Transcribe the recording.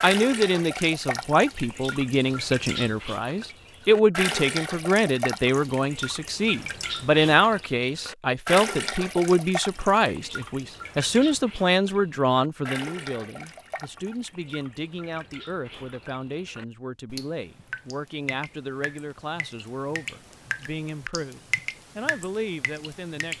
I knew that in the case of white people beginning such an enterprise, it would be taken for granted that they were going to succeed. But in our case, I felt that people would be surprised if we... As soon as the plans were drawn for the new building, the students began digging out the earth where the foundations were to be laid, working after the regular classes were over, being improved. And I believe that within the next